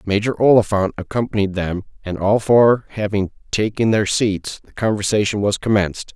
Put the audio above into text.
Major Oliphant accompanied them, and all four having taken their seats, the conversation was commenced.